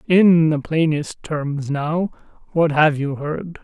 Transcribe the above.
In the plainest terms now, what have you heard?